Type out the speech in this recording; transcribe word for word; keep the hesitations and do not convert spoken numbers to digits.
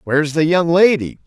Where's the young lady?